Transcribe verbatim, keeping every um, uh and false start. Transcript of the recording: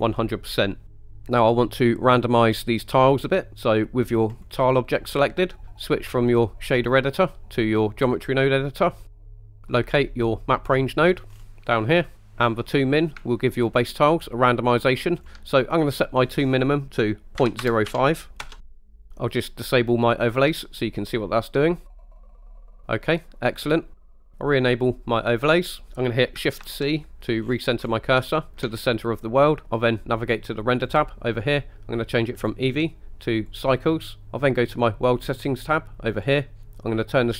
one hundred percent. Now I want to randomize these tiles a bit, so with your tile object selected, switch from your shader editor to your geometry node editor, locate your map range node down here, and the two min will give your base tiles a randomization. So I'm going to set my two minimum to zero point zero five. I'll just disable my overlays so you can see what that's doing. Okay, excellent. I'll re-enable my overlays. I'm going to hit Shift C to recenter my cursor to the center of the world. I'll then navigate to the render tab over here. I'm going to change it from Eevee to cycles. I'll then go to my world settings tab over here. I'm going to turn the